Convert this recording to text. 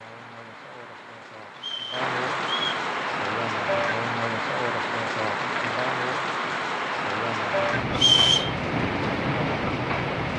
(no speech)